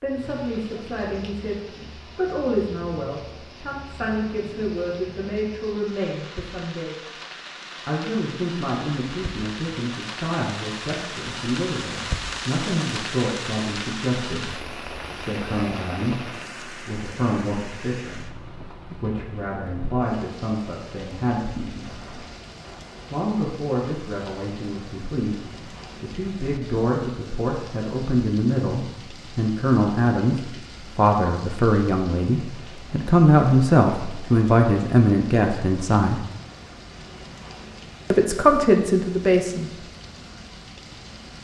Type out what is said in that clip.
Then suddenly subsiding, he said, "But all is now well. Count Sally gives her word that the maid shall remain for some days." I really think my invitation was taken to style or breakfast in Liverpool. Nothing of the sort shall be suggested, said Colonel Allen, with a firm look of Fisher, which rather implied that some such thing had to be. Long before this revelation was complete, the two big doors of the porch had opened in the middle, and Colonel Adams, father of the furry young lady, had come out himself to invite his eminent guest inside. Of its contents into the basin.